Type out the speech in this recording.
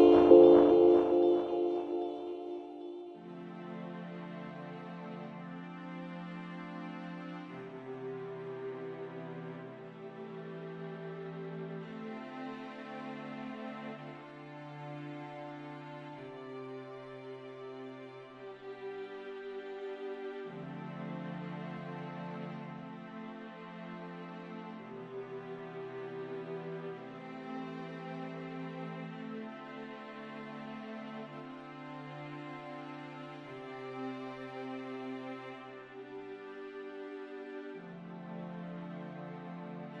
(no speech)